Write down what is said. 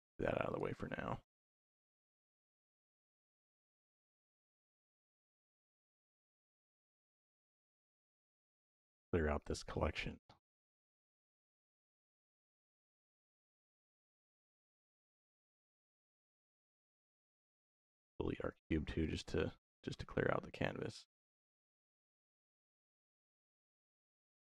Get that out of the way for now. Clear out this collection. Delete our cube too, just to clear out the canvas.